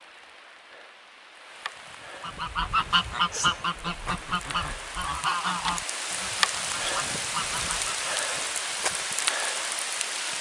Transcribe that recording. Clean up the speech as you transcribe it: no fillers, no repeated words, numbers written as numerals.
(no speech)